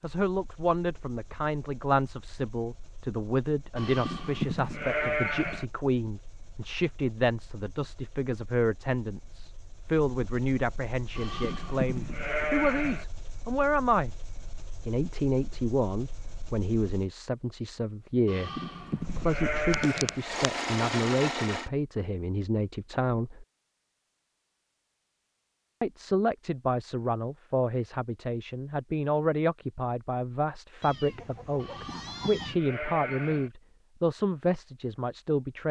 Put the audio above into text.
As her looks wandered from the kindly glance of Sybil to the withered and inauspicious aspect of the gypsy queen, and shifted thence to the dusty figures of her attendants, filled with renewed apprehension, she exclaimed, "Who are these, and where am I?" In 1881, when he was in his 77th year, a pleasant tribute of respect and admiration was paid to him in his native town. The site selected by Sir Ranulph for his habitation had been already occupied by a vast fabric of oak, which he in part removed, though some vestiges might still be traced.